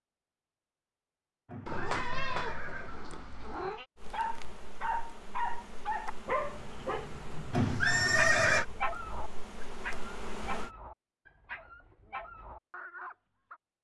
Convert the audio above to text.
(no speech)